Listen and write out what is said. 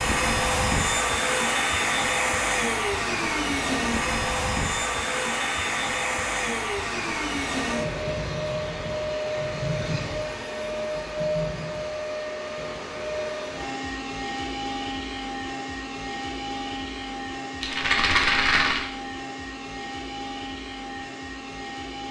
(no speech)